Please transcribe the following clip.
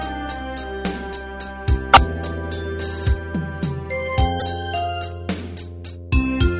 (no speech)